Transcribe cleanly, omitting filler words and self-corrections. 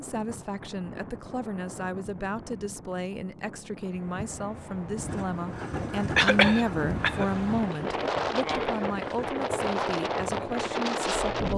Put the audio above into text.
satisfaction at the cleverness I was about to display in extricating myself from this dilemma, and I never for a moment looked upon my ultimate safety as a question susceptible